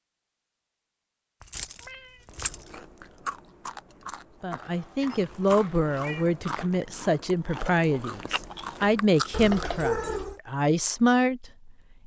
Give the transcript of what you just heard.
But I think if Lowborough were to commit such improprieties, I'd make him cry. I smart?